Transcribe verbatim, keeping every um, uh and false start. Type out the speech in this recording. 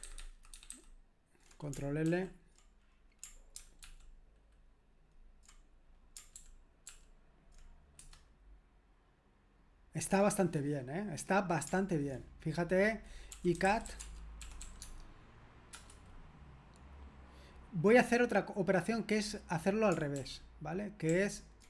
Control L. Está bastante bien, ¿eh? Está bastante bien. Fíjate, I C A T. Voy a hacer otra operación que es hacerlo al revés, ¿vale? Que es